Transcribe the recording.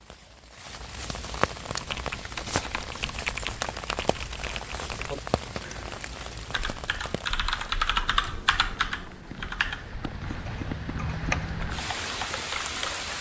(no speech)